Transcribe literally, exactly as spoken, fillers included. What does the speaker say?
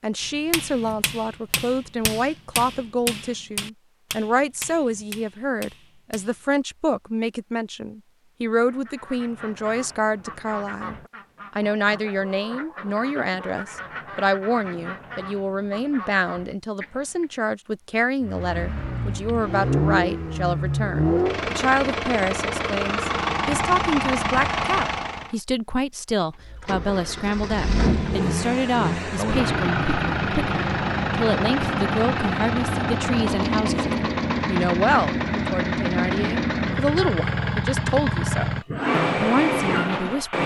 And she and Sir Launcelot were clothed in white cloth of gold tissue, and right so as ye have heard, as the French book maketh mention. He rode with the Queen from Joyous Gard to Carlisle. I know neither your name nor your address, but I warn you that you will remain bound until the person charged with carrying the letter, which you are about to write, shall have returned. The Child of Paris exclaims, "He is talking to his black cat." He stood quite still while Bella scrambled up. Then he started off, his pace going quicker, quicker, till at length the girl could hardly see the trees and houses of him. "You know well," retorted Thénardier, "for the little one, I just told you so." Montseny's made a whisper